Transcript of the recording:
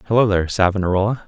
Hello there, Savonarola.